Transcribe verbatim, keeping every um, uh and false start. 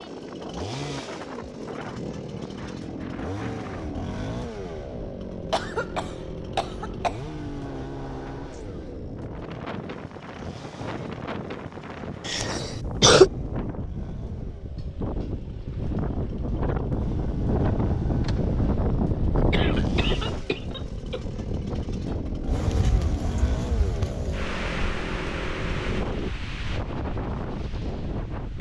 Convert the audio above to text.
(no speech)